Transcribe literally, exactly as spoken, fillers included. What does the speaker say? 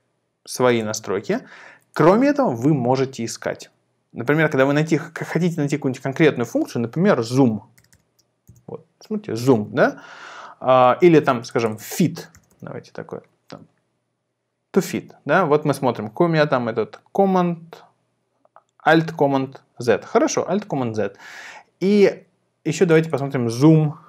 свои настройки. Кроме этого, вы можете искать. Например, когда вы найти, хотите найти какую-нибудь конкретную функцию, например, zoom. Вот, смотрите, zoom, да? А, или там, скажем, fit. Давайте такое. Там, to fit, да? Вот мы смотрим, какой у меня там этот command, alt-command-z. Хорошо, alt-command-z. И еще давайте посмотрим zoom